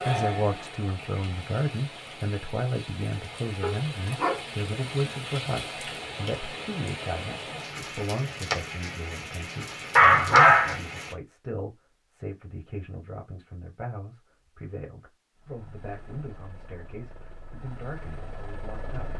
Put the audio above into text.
As I walked to and fro in the garden, and the twilight began to close around me, their little voices were hushed, and that peculiar silence, which belongs to such unusual intentions, and were quite still, save for the occasional droppings from their boughs, prevailed. Both the back windows on the staircase had been darkened and always locked up.